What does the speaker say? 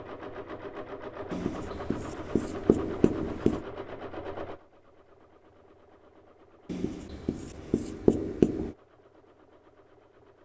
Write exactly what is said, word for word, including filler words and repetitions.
(no speech)